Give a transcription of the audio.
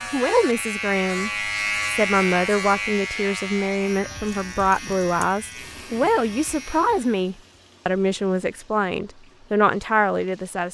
"Well, Mrs. Graham," said my mother, wiping the tears of merriment from her bright blue eyes. "Well, you surprise me." Our mission was explained, though not entirely to the satisfaction